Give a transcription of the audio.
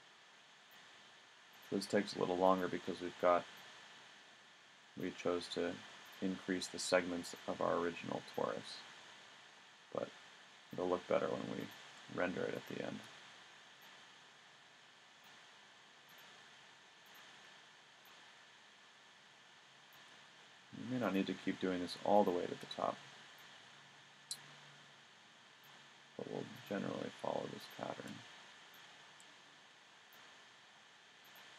So this takes a little longer because we chose to increase the segments of our original torus, but it'll look better when we render it at the end. You may not need to keep doing this all the way to the top, but we'll generally follow this pattern.